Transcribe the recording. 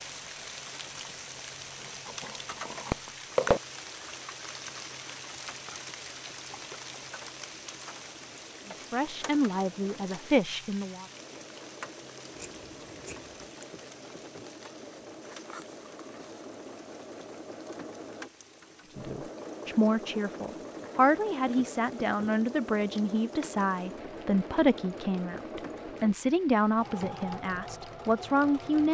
Fresh and lively as a fish in the water. Much more cheerful. Hardly had he sat down under the bridge and heaved a sigh, than Puddocky came out, and sitting down opposite him, asked, "What's wrong with you now?"